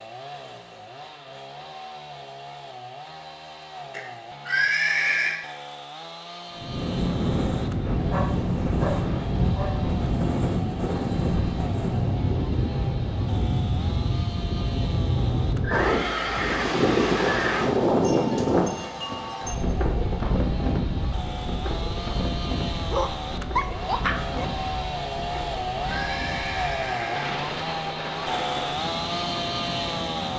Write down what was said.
(no speech)